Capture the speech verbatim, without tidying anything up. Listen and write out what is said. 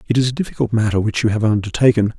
It is a difficult matter which you have undertaken,